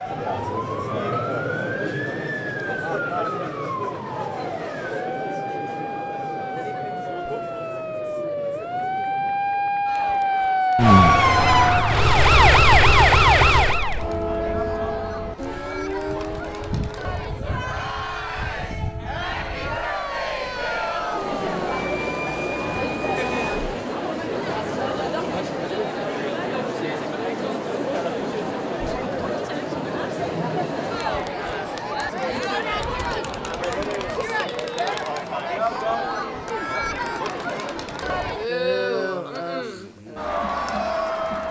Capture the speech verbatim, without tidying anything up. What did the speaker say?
Boo. Mm-mm.